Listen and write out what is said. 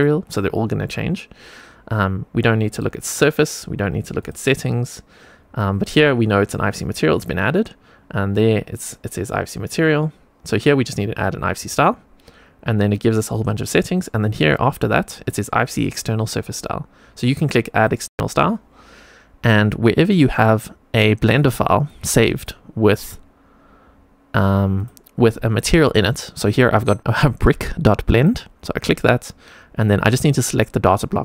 material, so they're all going to change. We don't need to look at surface, we don't need to look at settings, but here we know it's an IFC material, it's been added, and there it says IFC material. So here we just need to add an IFC style, and then it gives us a whole bunch of settings, and then here after that it says IFC external surface style. So you can click add external style, and wherever you have a Blender file saved with a material in it, so here I've got a brick.blend, so I click that, and then I just need to select the data block